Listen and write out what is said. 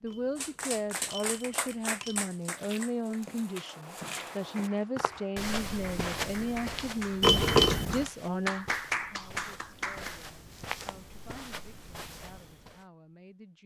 The will declared Oliver should have the money only on condition that he never stain his name with any act of mean, dishonor,